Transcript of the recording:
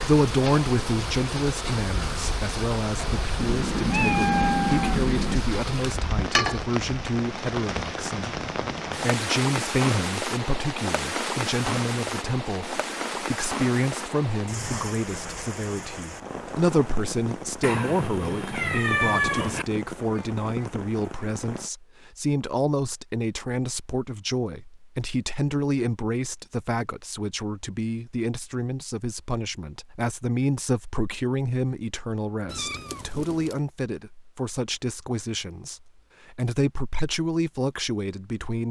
Though adorned with the gentlest manners, as well as the purest integrity, he carried to the utmost height his aversion to heterodoxy. And James Bainham, in particular, the gentleman of the Temple, experienced from him the greatest severity. Another person, still more heroic, being brought to the stake for denying the real presence, seemed almost in a transport of joy, and he tenderly embraced the faggots which were to be the instruments of his punishment, as the means of procuring him eternal rest, totally unfitted for such disquisitions, and they perpetually fluctuated between